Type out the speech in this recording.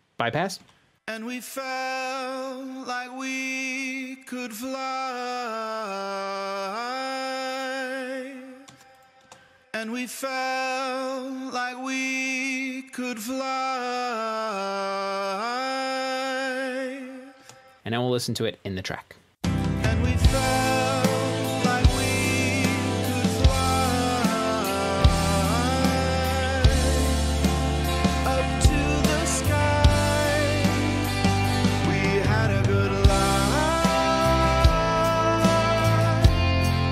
Bypass. And we felt like we could fly. And we felt like we could fly. And now we'll listen to it in the track. And we felt like we could fly up to the sky. We had a good life.